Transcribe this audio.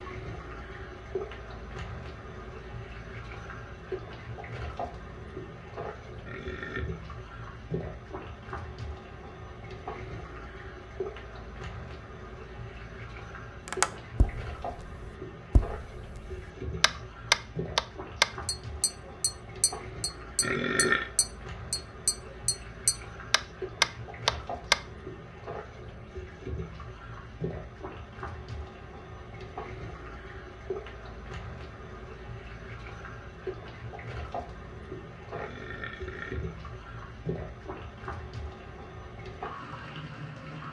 (no speech)